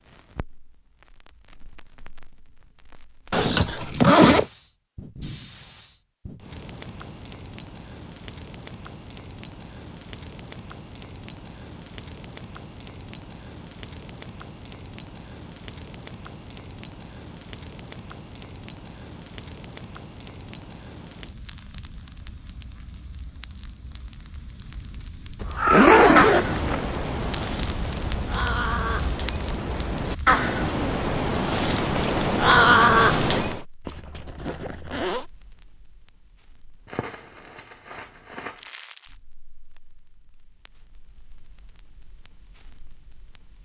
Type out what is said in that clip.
(no speech)